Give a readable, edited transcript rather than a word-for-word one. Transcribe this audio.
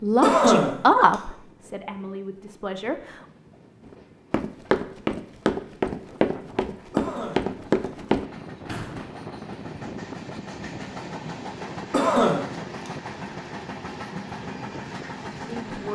"Locked you up?" said Emily with displeasure.